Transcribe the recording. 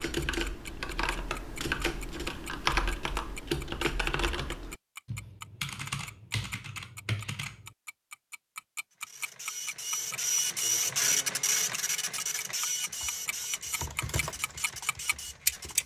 (no speech)